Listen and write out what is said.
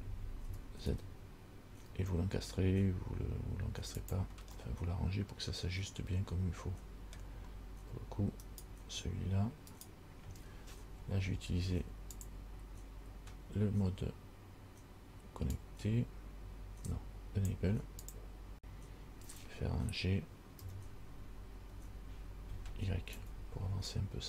Z. Et vous l'encastrez, vous l'encastrez pas, enfin vous l'arrangez pour que ça s'ajuste bien comme il faut. Pour le coup, celui-là, là je vais utiliser le mode connecté, non, enable, faire un G, Y pour avancer un peu